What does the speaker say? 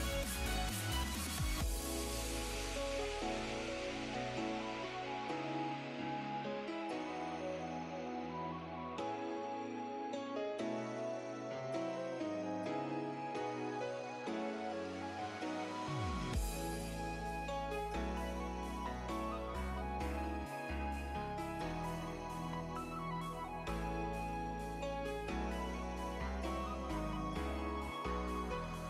(no speech)